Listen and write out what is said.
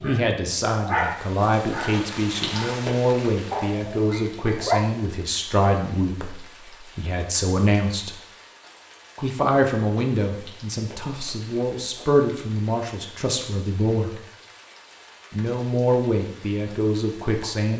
He had decided that Calliope Catesby should no more wake the echoes of Quicksand with his strident whoop. He had so announced. He fired from a window, and some tufts of wool spurted from the marshal's trustworthy bore. No more wake the echoes of Quicksand